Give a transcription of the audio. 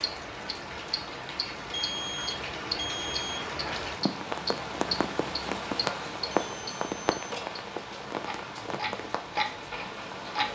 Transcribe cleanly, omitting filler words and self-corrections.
(no speech)